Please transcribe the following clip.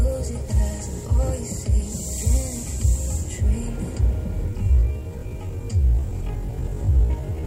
(no speech)